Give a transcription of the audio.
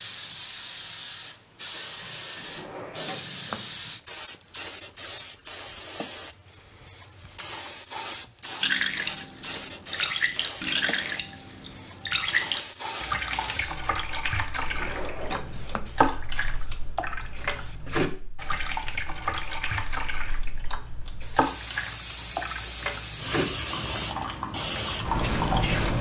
(no speech)